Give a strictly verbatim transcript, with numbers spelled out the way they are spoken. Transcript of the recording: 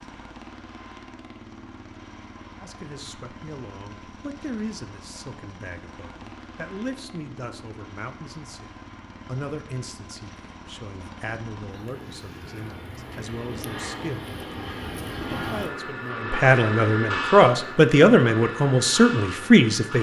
Oscar has swept me along like there is in this silken bag above me that lifts me thus over mountains and sea. Another instance he gave, showing the admirable alertness of these Indians, as well as their skill. The pilots would mind paddling other men across, but the other men would almost certainly freeze if they